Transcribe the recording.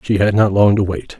She had not long to wait.